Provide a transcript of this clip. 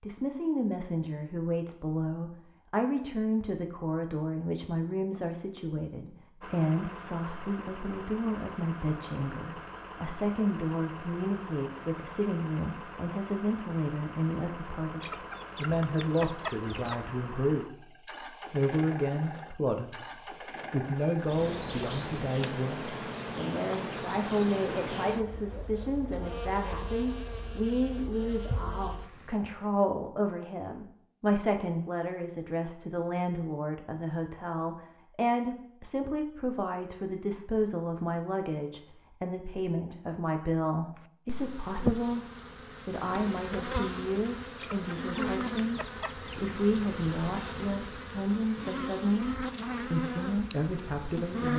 Dismissing the messenger who waits below, I return to the corridor in which my rooms are situated, and softly open the door of my bedchamber. A second door communicates with the sitting room and has a ventilator in the upper part of it. The man had lost the desire to improve. Over again, plodded, with no goal beyond today's work. The man's trifle may excite his suspicions, and if that happens, we lose all control over him. My second letter is addressed to the landlord of the hotel and simply provides for the disposal of my luggage and the payment of my bill. Is it possible that I might have seen you into his husband if we had not left London so suddenly and sooner? As a captivating